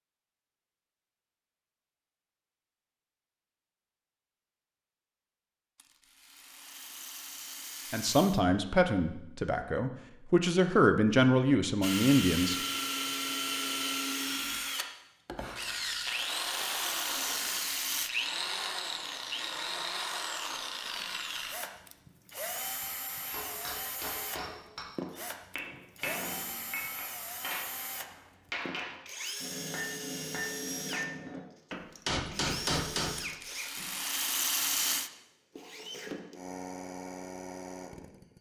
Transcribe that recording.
and sometimes petun tobacco, which is a herb in general use among the Indians.